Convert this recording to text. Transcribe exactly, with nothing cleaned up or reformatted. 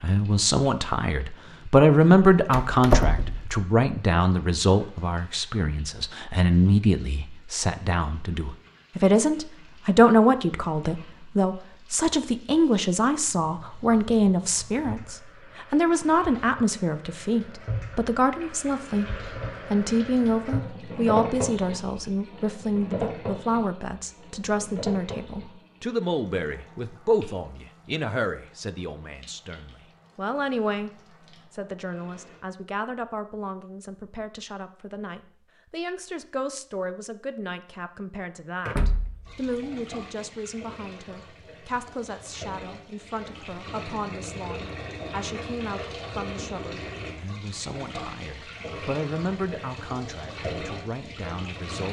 I was somewhat tired, but I remembered our contract to write down the result of our experiences and immediately sat down to do it. If it isn't, I don't know what you'd called it, though such of the English as I saw weren't gay enough spirits. And there was not an atmosphere of defeat, but the garden was lovely, and tea being over, we all busied ourselves in riffling the, the flower beds to dress the dinner table. To the mulberry, with both on you, in a hurry, said the old man sternly. Well, anyway, said the journalist, as we gathered up our belongings and prepared to shut up for the night. The youngster's ghost story was a good nightcap compared to that. The moon, which had just risen behind her, cast Cosette's shadow in front of her upon this lawn as she came out from the shrubbery. I was somewhat tired, but I remembered our contract to write down the result